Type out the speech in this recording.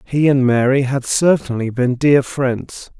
He and Mary had certainly been dear friends.